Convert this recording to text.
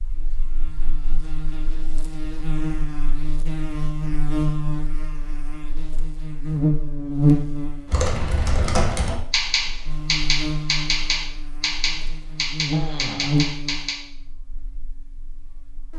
(no speech)